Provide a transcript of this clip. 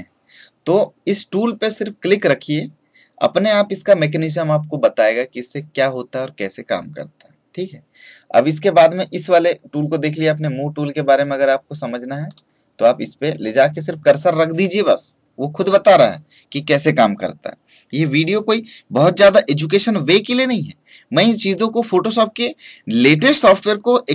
हैं। तो इस टूल पे सिर्फ क्लिक रखिए, अपने आप इसका मैकेनिज्म आपको बताएगा कि इससे क्या होता है और कैसे काम करता है। ठीक है, अब इसके बाद में इस वाले टूल को देख लिया आपने। मूव टूल के बारे में अगर आपको समझना है तो आप इस पे ले जाके सिर्फ कर्सर रख दीजिए, बस वो खुद बता रहा है कि कैसे काम करता है। ये वीडियो कोई बहुत ज्यादा एजुकेशन वे के लिए नहीं है, मैं इन चीजों को फोटोशॉप के लेटेस्ट सॉफ्टवेयर को